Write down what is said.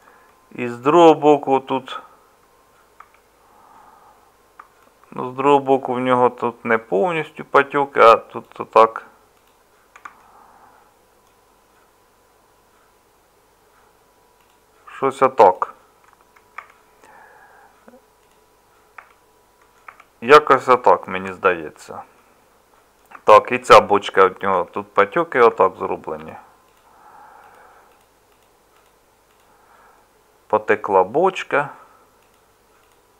І з другого боку тут, ну, з другого боку в нього тут не повністю патьоки, а тут отак. Щось отак. Якось отак, мені здається. Так, і ця бочка від нього, тут патьоки отак зроблені. Потекла бочка.